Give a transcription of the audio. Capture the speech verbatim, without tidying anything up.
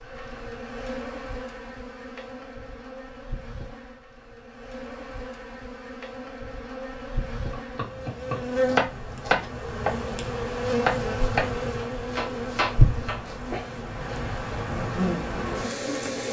(no speech)